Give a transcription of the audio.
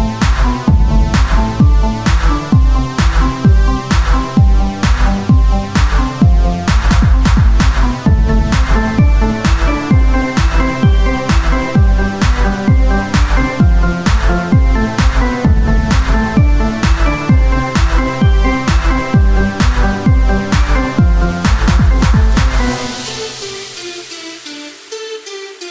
(no speech)